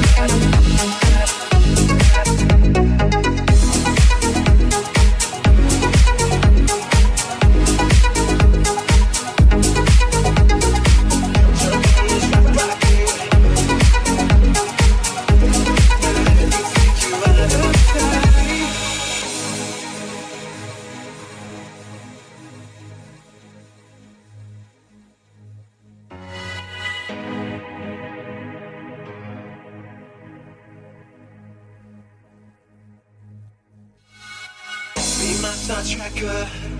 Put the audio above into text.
Tracker,